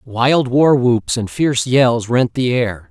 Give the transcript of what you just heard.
Wild war whoops and fierce yells rent the air.